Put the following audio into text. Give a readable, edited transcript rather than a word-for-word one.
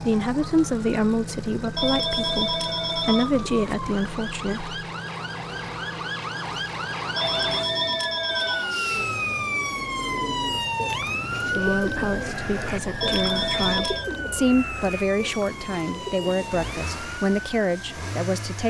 The inhabitants of the Emerald City were polite people and never jeered at the unfortunate. The royal palace to be present during the trial. It seemed but a very short time they were at breakfast, when the carriage that was to take